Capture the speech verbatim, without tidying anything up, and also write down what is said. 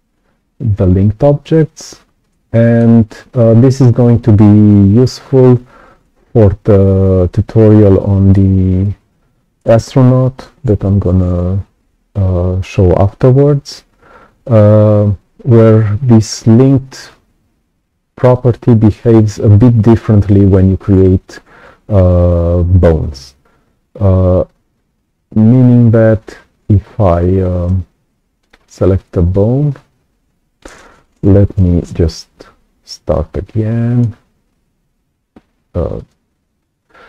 the linked objects, and uh, this is going to be useful for the tutorial on the astronaut that I'm gonna uh, show afterwards, uh, where this linked property behaves a bit differently when you create uh, bones, uh, meaning that if I um, select a bone, let me just start again. Uh,